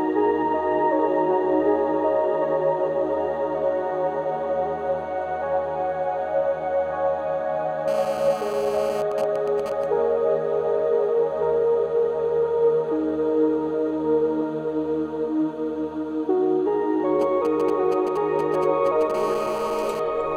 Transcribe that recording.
(no speech)